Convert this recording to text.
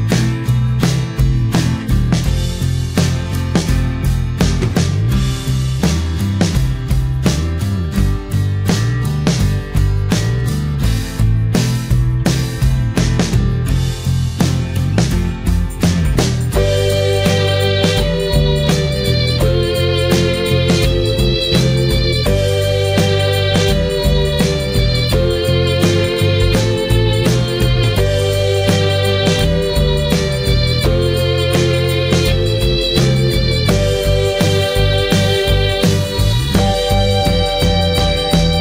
(no speech)